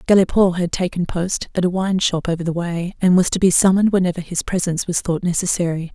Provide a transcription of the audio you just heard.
Galipaud had taken post at a wine shop over the way, and was to be summoned whenever his presence was thought necessary.